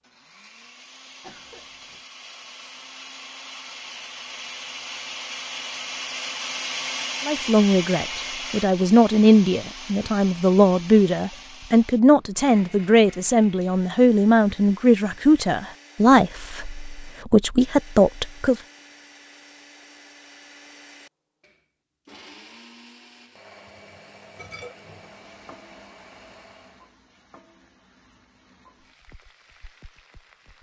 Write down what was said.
Lifelong regret that I was not in India in the time of the Lord Buddha, and could not attend the great assembly on the holy mountain Girirakhuta. Life, which we had thought could...